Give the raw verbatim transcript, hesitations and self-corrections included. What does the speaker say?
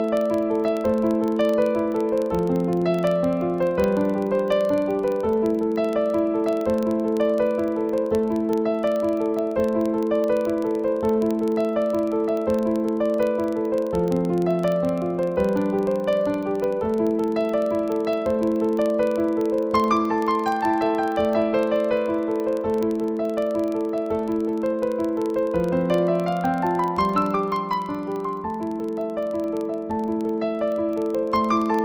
(no speech)